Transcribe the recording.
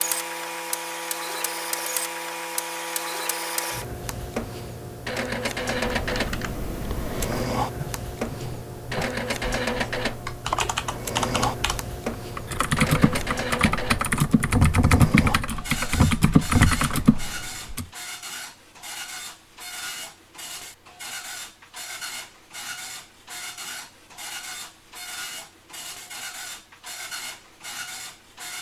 (no speech)